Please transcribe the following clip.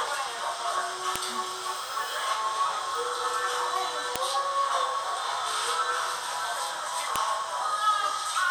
(no speech)